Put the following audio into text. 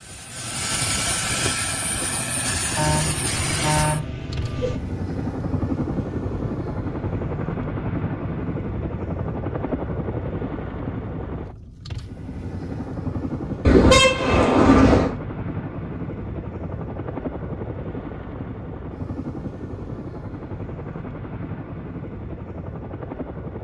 (no speech)